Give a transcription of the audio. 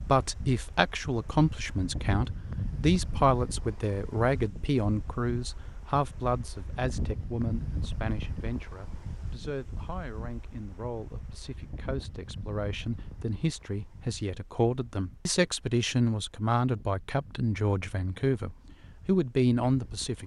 But if actual accomplishments count, these pilots with their ragged peon crews, half-bloods of Aztec woman and Spanish adventurer, deserve higher rank in the role of Pacific coast exploration than history has yet accorded them. This expedition was commanded by Captain George Vancouver, who had been on the Pacific